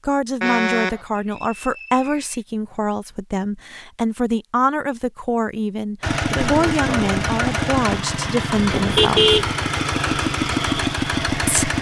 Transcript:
guards of Monjor the Cardinal are forever seeking quarrels with them, and for the honor of the corps even, the 4 young men are obliged to defend themselves.